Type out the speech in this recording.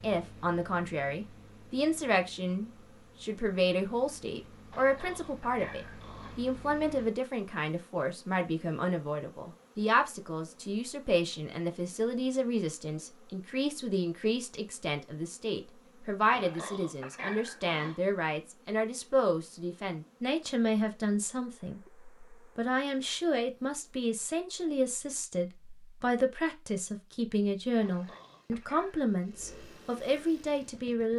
If, on the contrary, the insurrection should pervade a whole state, or a principal part of it, the employment of a different kind of force might become unavoidable. The obstacles to usurpation and the facilities of resistance increase with the increased extent of the state, provided the citizens understand their rights and are disposed to defend. Nature may have done something, but I am sure it must be essentially assisted by the practice of keeping a journal, and compliments of every day to be related